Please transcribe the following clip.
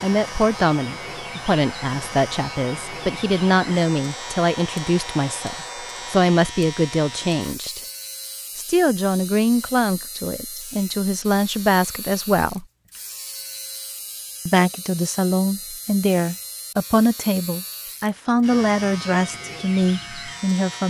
I met poor Dominic. What an ass that chap is, but he did not know me till I introduced myself, so I must be a good deal changed. Still Johnny Green clung to it, and to his lunch basket as well. Back into the salon, and there, upon a table, I found a letter addressed to me in her